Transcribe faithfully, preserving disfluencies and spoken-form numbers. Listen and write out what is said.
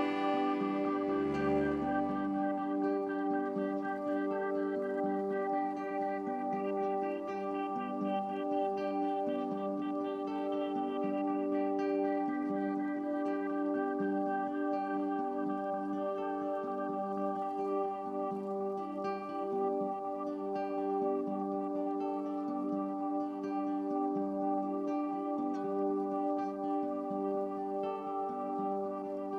(no speech)